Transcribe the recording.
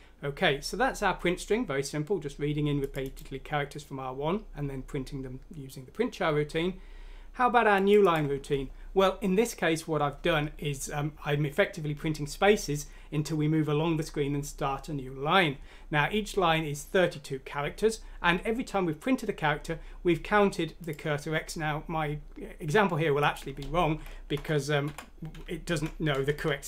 Okay, so that's our print string, very simple, just reading in repeatedly characters from R1 and then printing them using the print char routine. How about our new line routine? Well, in this case what I've done is I'm effectively printing spaces until we move along the screen and start a new line. Now each line is 32 characters, and every time we've printed a character we've counted the cursor X. Now my example here will actually be wrong because it doesn't know the correct